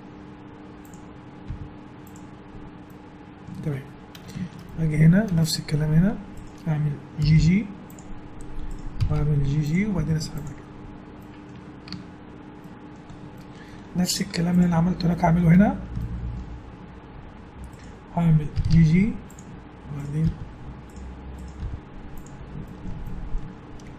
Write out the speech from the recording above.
تمام. اجي هنا نفس الكلام، هنا اعمل جي جي واعمل جي جي وبعدين اسحبها كده. نفس الكلام اللي انا عملته هناك هعمله هنا، هعمل جي جي وبعدين